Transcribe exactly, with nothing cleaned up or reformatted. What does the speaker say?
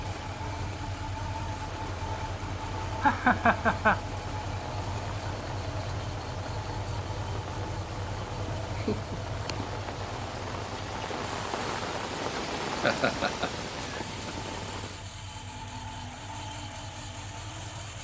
(no speech)